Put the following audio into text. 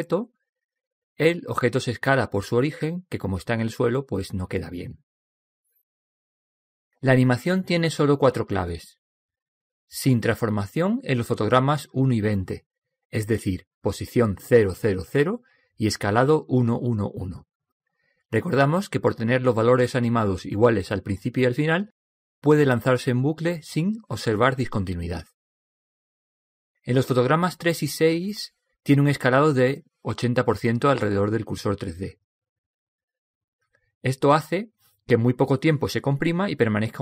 el objeto se escala por su origen, que como está en el suelo, pues no queda bien. La animación tiene solo 4 claves. Sin transformación en los fotogramas 1 y 20, es decir, posición 0, 0, 0 y escalado 1, 1, 1. Recordamos que por tener los valores animados iguales al principio y al final, puede lanzarse en bucle sin observar discontinuidad. En los fotogramas 3 y 6 tiene un escalado de 80% alrededor del cursor 3D. Esto hace que en muy poco tiempo se comprima y permanezca